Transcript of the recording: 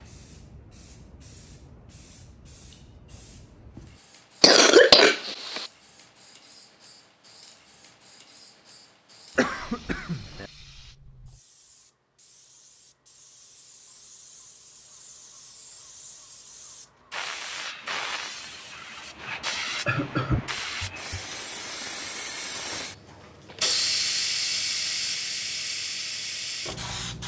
(no speech)